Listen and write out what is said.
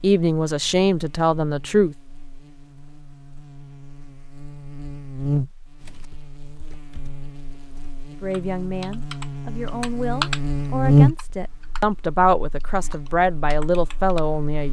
Evening was ashamed to tell them the truth. Brave young man, of your own will, or against it? Thumped about with a crust of bread by a little fellow only a